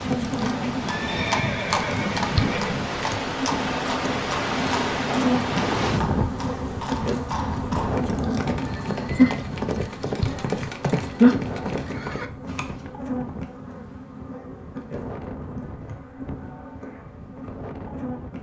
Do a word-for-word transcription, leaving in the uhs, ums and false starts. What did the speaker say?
(no speech)